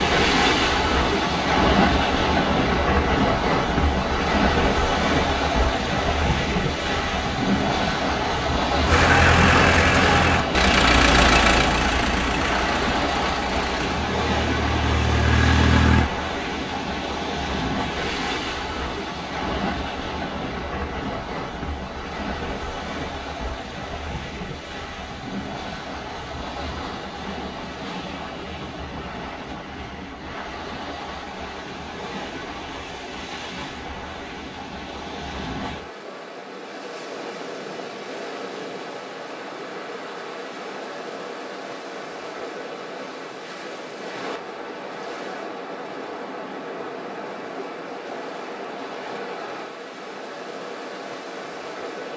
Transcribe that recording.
(no speech)